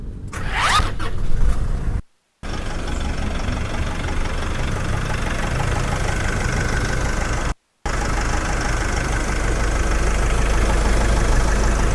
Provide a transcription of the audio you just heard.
(no speech)